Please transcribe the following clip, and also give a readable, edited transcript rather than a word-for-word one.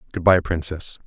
Goodbye, princess.